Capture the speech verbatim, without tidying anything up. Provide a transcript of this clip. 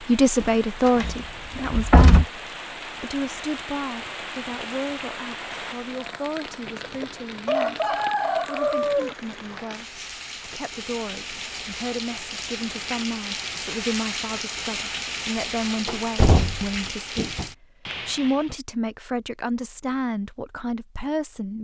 You disobeyed authority. That was bad. But you stood by without word or act while the authority was brutally used. It would have been infinitely worse. I kept the door open and heard a message given to some man that was in my father's study, and that then went away, willing to speak. She wanted to make Frederick understand what kind of person